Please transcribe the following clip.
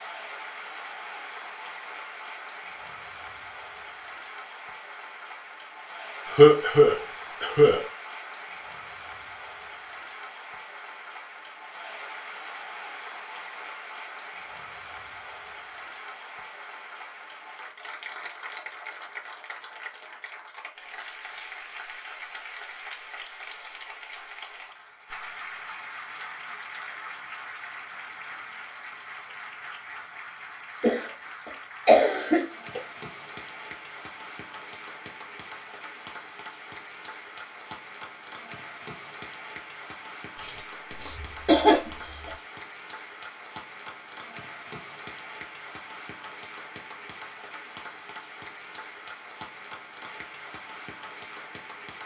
(no speech)